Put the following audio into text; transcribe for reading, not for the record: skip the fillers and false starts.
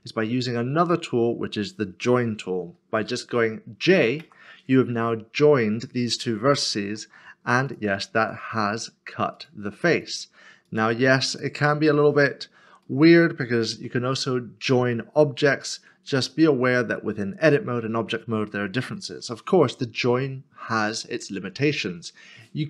is by using another tool, which is the join tool. By just going J, you have now joined these two vertices, and yes, that has cut the face. Now, yes, it can be a little bit weird because you can also join objects. Just be aware that within edit mode and object mode, there are differences. Of course, the join has its limitations. You